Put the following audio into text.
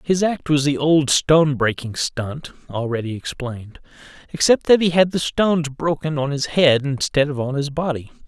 His act was the old stone-breaking stunt, already explained, except that he had the stones broken on his head instead of on his body.